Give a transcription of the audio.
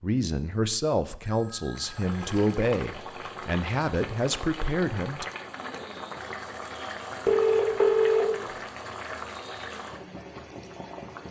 Reason herself counsels him to obey, and habit has prepared him to.